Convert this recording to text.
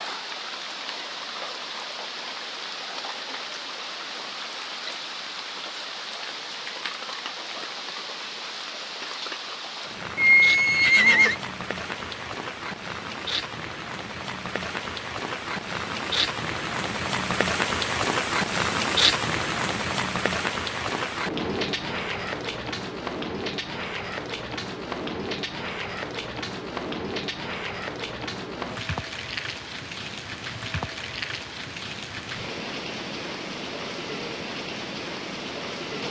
(no speech)